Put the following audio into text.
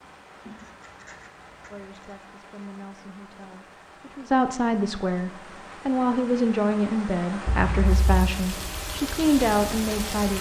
Warrior's breakfast from the Nelson Hotel, which was outside the square, and while he was enjoying it in bed, after his fashion, she cleaned out and made tidy